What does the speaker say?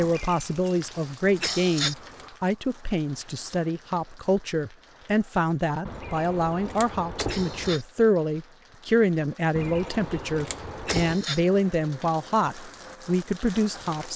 there were possibilities of great gain, I took pains to study hop culture and found that by allowing our hops to mature thoroughly, curing them at a low temperature, and baling them while hot, we could produce hops